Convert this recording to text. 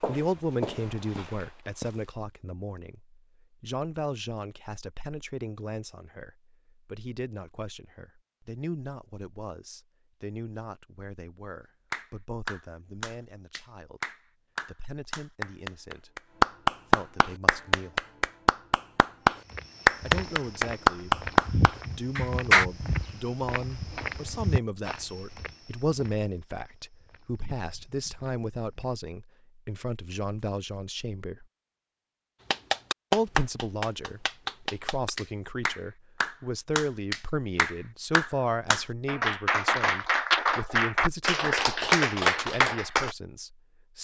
When the old woman came to do the work at 7 o'clock in the morning, Jean Valjean cast a penetrating glance on her, but he did not question her. They knew not what it was, they knew not where they were, but both of them, the man and the child, the penitent and the innocent, felt that they must kneel. I don't know exactly, Dumon or Domon, or some name of that sort. It was a man, in fact, who passed, this time without pausing, in front of Jean Valjean's chamber. The old principal lodger, a cross-looking creature, was thoroughly permeated, so far as her neighbors were concerned, with the inquisitiveness peculiar to envious persons,